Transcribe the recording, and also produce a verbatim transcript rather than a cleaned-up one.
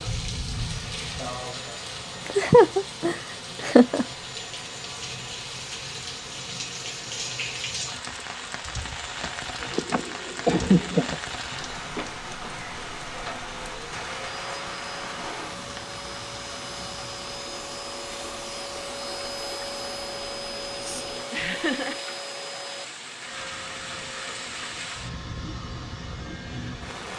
(no speech)